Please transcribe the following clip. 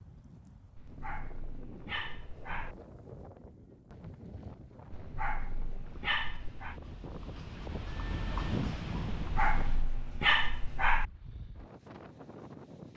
(no speech)